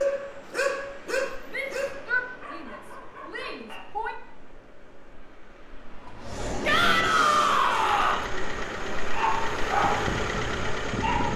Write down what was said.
(no speech)